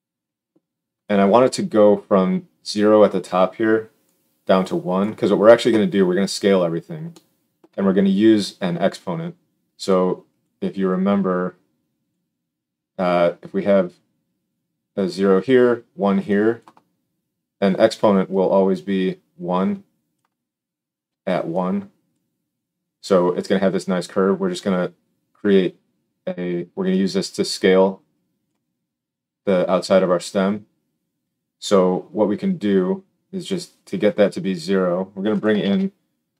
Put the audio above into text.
And I want it to go from 0 at the top here down to 1, because what we're actually going to do, we're going to scale everything. And we're going to use an exponent. So if you remember, if we have a 0 here, 1 here, an exponent will always be 1 at 1. So it's going to have this nice curve. We're just going to we're going to use this to scale the outside of our stem. So what we can do is just to get that to be 0, we're going to bring in